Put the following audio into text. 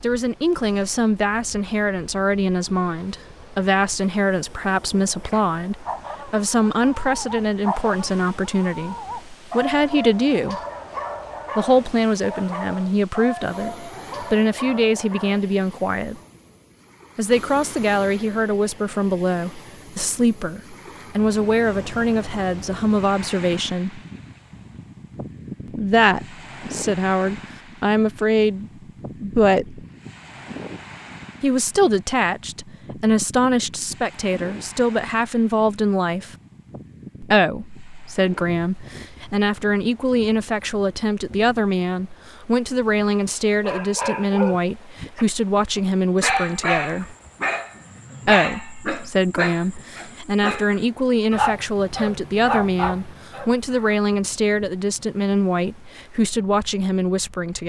There was an inkling of some vast inheritance already in his mind, a vast inheritance perhaps misapplied, of some unprecedented importance and opportunity. What had he to do? The whole plan was open to him, and he approved of it, but in a few days he began to be unquiet. As they crossed the gallery, he heard a whisper from below, "The sleeper," and was aware of a turning of heads, a hum of observation. "That," said Howard, "I'm afraid, but—" He was still detached, an astonished spectator, still but half involved in life. "Oh," said Graham, and after an equally ineffectual attempt at the other man, went to the railing and stared at the distant men in white, who stood watching him and whispering together. "Oh," said Graham, and after an equally ineffectual attempt at the other man, went to the railing and stared at the distant men in white, who stood watching him and whispering together.